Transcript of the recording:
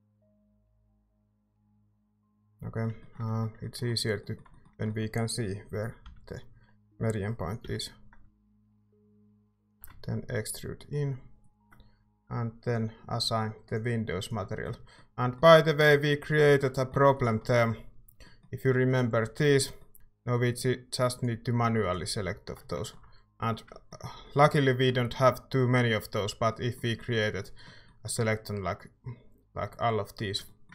Okay, it's easier to when we can see where the meridian point is. Then extrude in and then assign the Windows material. And by the way, we created a problem there. If you remember this, now we just need to manually select of those. And luckily we don't have too many of those, but if we created a selection like all of these